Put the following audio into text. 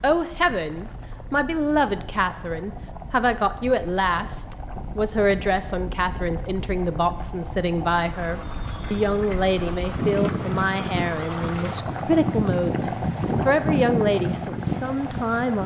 "Oh, heavens! my beloved Catherine, have I got you at last?" was her address on Catherine's entering the box and sitting by her. "The young lady may feel for my heroine in this critical moment, for every young lady has at some time or